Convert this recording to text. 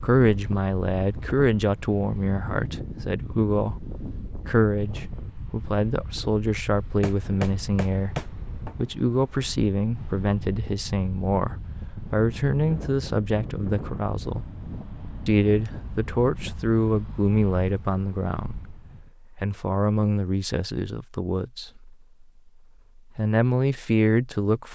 "Courage, my lad, courage ought to warm your heart," said Ugo. "Courage," replied the soldier sharply, with a menacing air, which Ugo perceiving, prevented his saying more, by returning to the subject of the carousal. Seated, the torch threw a gloomy light upon the ground, and far among the recesses of the woods, and Emily feared to look